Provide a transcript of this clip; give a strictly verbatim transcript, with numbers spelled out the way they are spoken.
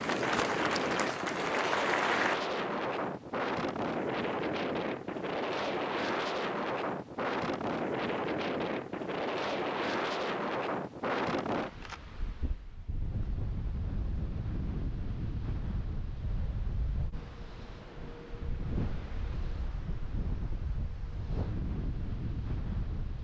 (no speech)